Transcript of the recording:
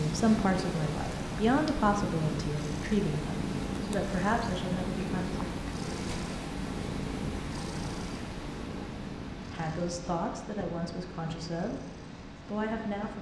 some parts of my life, beyond the possibility of retrieving them, so that perhaps I shall never be friends with. Had those thoughts that I once was conscious of, though I have now